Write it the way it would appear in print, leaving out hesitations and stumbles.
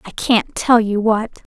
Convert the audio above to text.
I can't tell you what.